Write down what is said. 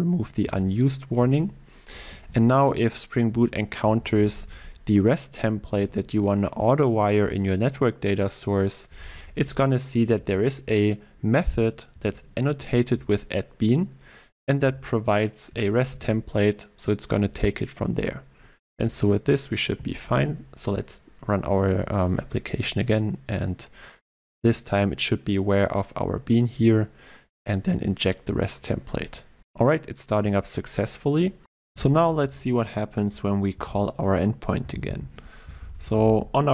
remove the unused warning. And now if Spring Boot encounters the REST template that you want to auto wire in your network data source, it's going to see that there is a method that's annotated with @bean, and that provides a REST template, so it's going to take it from there. And so with this, we should be fine. So let's run our application again, and this time it should be aware of our bean here, and then inject the REST template. All right, it's starting up successfully. So now let's see what happens when we call our endpoint again. So on